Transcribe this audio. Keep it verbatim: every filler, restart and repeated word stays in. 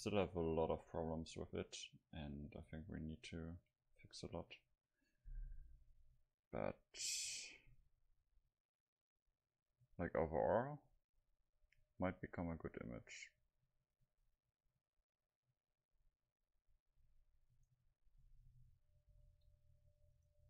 still have a lot of problems with it, and I think we need to fix a lot. But like overall, might become a good image.